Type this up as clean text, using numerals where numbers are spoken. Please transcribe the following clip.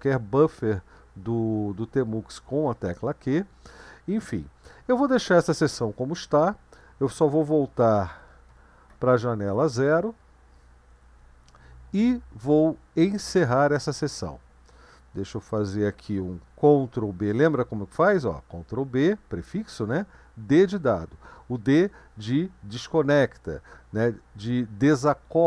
qualquer buffer do Tmux com a tecla Q. Enfim, eu vou deixar essa seção como está, eu só vou voltar para a janela 0 e vou encerrar essa seção. Deixa eu fazer aqui um Ctrl B, lembra como que faz? Ó, Ctrl B, prefixo, né? D de dado. O D de desconecta, né? De desacopla.